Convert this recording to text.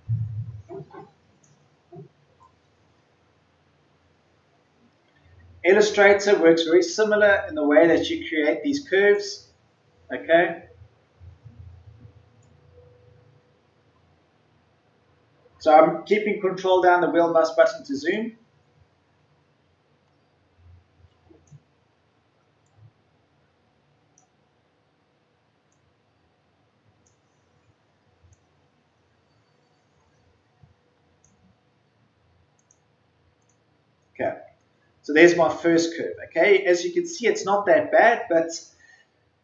Illustrator works very similar in the way that you create these curves. Okay. So I'm keeping control down the wheel mouse button to zoom. Okay. So there's my first curve. Okay, as you can see, it's not that bad, but